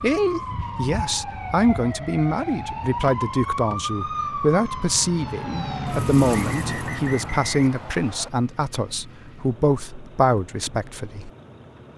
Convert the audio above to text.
Yes, I'm going to be married, replied the Duc d'Anjou, without perceiving, at the moment, he was passing the prince and Athos, who both bowed respectfully.